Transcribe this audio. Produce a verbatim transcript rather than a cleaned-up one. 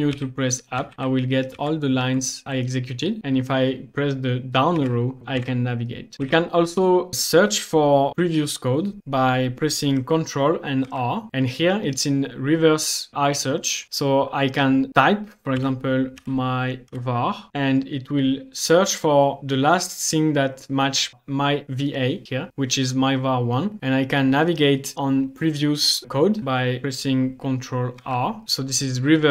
to press up, I will get all the lines I executed. And if I press the down arrow, I can navigate. We can also search for previous code by pressing Control and R. And here it's in reverse I search. So I can type, for example, my var, and it will search for the last thing that match my V A here, which is my var one. And I can navigate on previous code by pressing Control R. So this is reverse